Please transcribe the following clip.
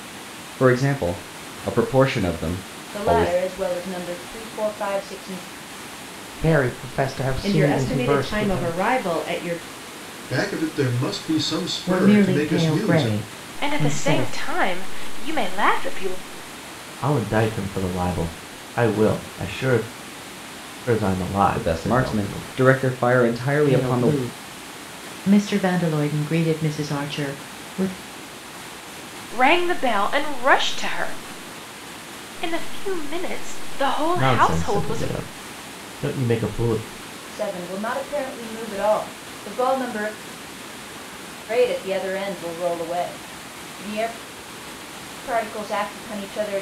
For example, a proportion of them... The latter, as well as numbers 3, 4, 5, 6, and... Harry professed to have seen your estimated time of arrival at your... Back of it, there must be some spur to make us use it. And at the same time, you may laugh if you... I'll indict him for the libel. I will, as sure as I'm alive. The best marksmen direct their fire entirely upon the... Mr. Van der Luyden greeted Mrs. Archer with... rang the bell and rushed to her. In a few minutes, the whole household was... Don't you make a fool of... 7 will not apparently move at all. The ball number 8 at the other end will roll away. The air particles act upon each other